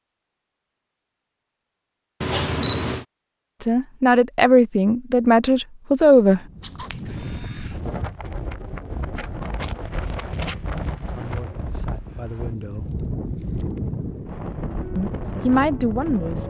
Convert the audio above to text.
Now that everything that mattered was over. Sat by the window. He might do wonders